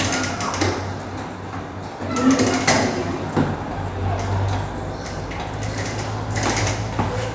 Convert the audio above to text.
(no speech)